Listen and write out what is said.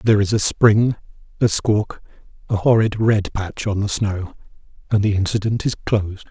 There is a spring, a squawk, a horrid red patch on the snow, and the incident is closed.